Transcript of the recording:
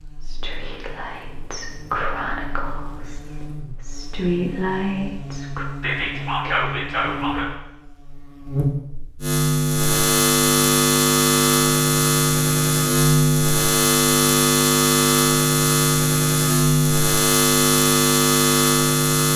Streetlight Chronicles. Streetlight. Vivid Marco.